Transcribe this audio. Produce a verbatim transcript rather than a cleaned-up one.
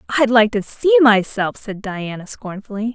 I'd like to see myself, said Diana scornfully.